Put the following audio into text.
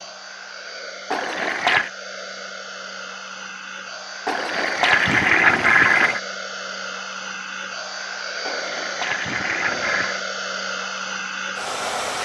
(no speech)